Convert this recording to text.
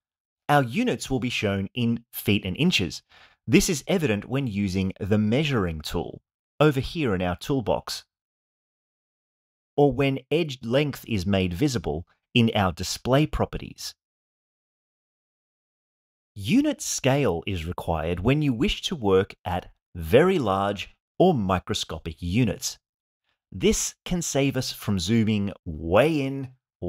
Our units will be shown in feet and inches. This is evident when using the measuring tool, over here in our toolbox, or when edge length is made visible in our display properties. Unit scale is required when you wish to work at very large or microscopic units. This can save us from zooming way in,